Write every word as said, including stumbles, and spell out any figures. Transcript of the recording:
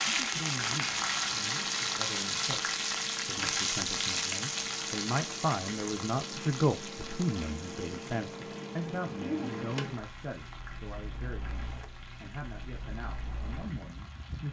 They might find there was not such a gulf between them as they had fancied. I devout me and dozed my study, though I was very hungry, and had not yet been out, when one morning Mons.